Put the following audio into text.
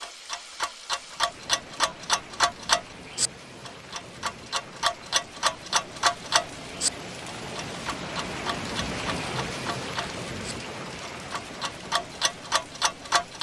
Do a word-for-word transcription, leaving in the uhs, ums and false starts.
(no speech)